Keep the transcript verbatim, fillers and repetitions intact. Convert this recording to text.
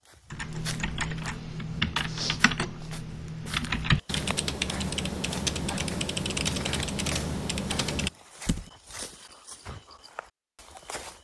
(no speech)